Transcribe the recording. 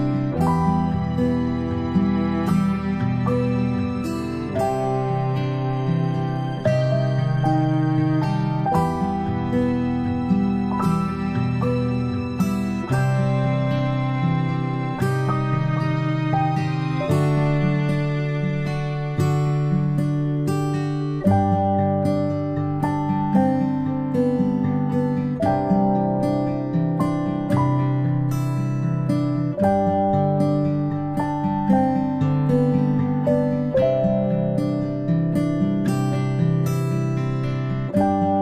(no speech)